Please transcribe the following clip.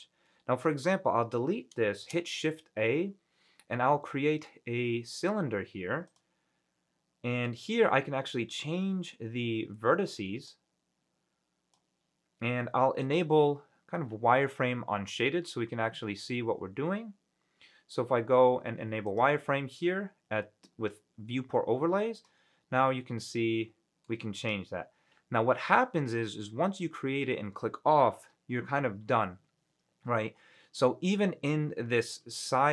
Now, for example, I'll delete this, hit Shift-A, and I'll create a cylinder here. And here I can actually change the vertices, and I'll enable kind of wireframe unshaded so we can actually see what we're doing. So if I go and enable wireframe here with viewport overlays, now you can see we can change that. Now what happens is once you create it and click off, you're kind of done, right? So even in this side